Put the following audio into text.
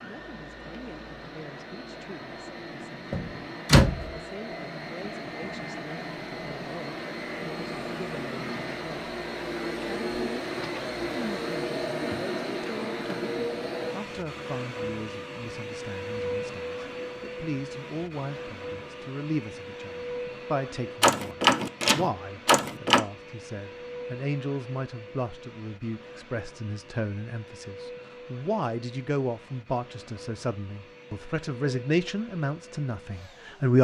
Nothing has come yet but the bear's beech trees, he said. The same thing grows in anxious land below, and it was all given them in the book. After 5 years of misunderstandings and mistakes, it pleased an all-wise Providence to relieve us of each other by taking the boy. Why? At last he said, and angels might have blushed at the rebuke expressed in his tone and emphasis. Why did you go off from Barchester so suddenly? The threat of resignation amounts to nothing, and we